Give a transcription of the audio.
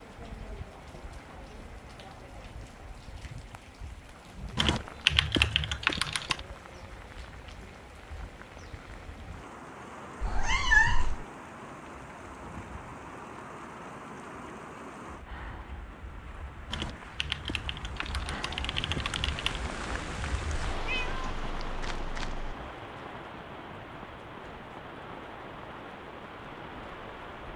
(no speech)